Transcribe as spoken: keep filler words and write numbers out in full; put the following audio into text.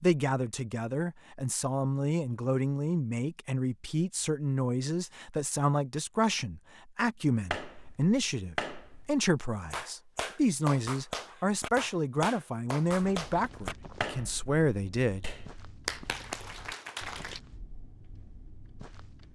They gathered together and solemnly and gloatingly make and repeat certain noises that sound like discretion, acumen, initiative, enterprise. These noises are especially gratifying when they are made backward. I can swear they did.